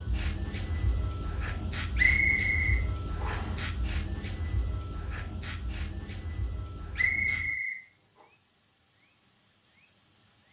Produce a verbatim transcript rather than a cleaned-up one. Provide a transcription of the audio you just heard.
(no speech)